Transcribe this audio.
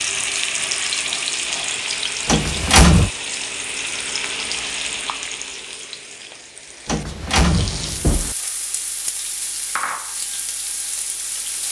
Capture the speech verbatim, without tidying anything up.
(no speech)